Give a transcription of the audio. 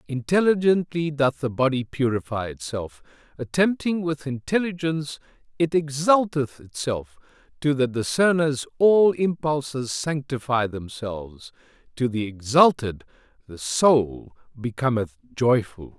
Intelligently doth the body purify itself. Attempting with intelligence, it exalteth itself. To the discerners all impulses sanctify themselves. To the exalted the soul becometh joyful.